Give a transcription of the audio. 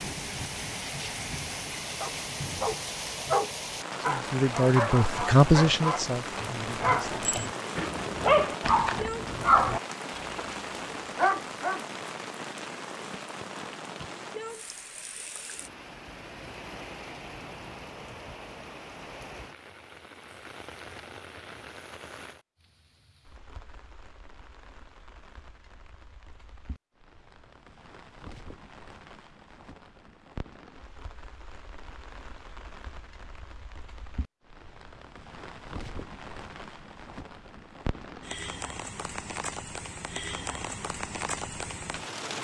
He regarded both the composition itself